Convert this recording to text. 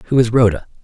Who is Rhoda?